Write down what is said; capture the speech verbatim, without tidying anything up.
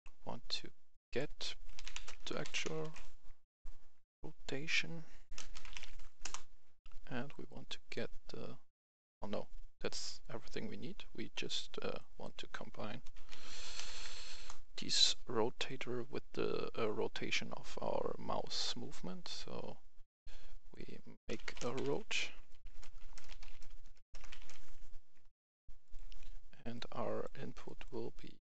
want to get to actual rotation, and we want to get the, uh, oh no, that's everything we need. We just uh, want to combine this rotator with the uh, rotation of our mouse movement. So we make a rot, and our input will be